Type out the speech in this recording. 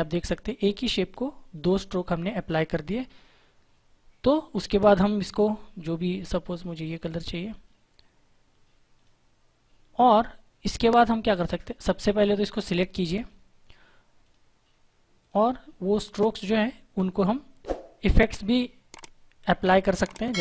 आप देख सकते हैं एक ही शेप को 2 स्ट्रोक हमने अप्लाई कर दिए। तो उसके बाद हम इसको जो भी, सपोज मुझे ये कलर चाहिए, और इसके बाद हम क्या कर सकते हैं, सबसे पहले तो इसको सिलेक्ट कीजिए और वो स्ट्रोक्स जो हैं उनको हम इफेक्ट्स भी अप्लाई कर सकते हैं।